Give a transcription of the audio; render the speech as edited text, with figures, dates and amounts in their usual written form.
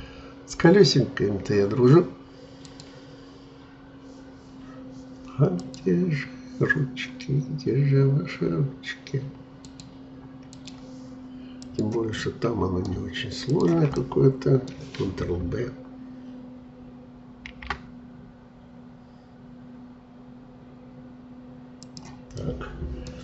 С колесиками-то я дружу. А где же ручки, где же ваши ручки? Тем более, что там оно не очень сложное какое-то. Ctrl-B. Так.